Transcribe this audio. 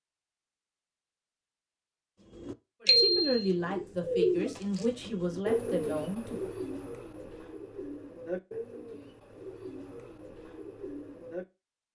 Particularly liked the figures in which he was left alone to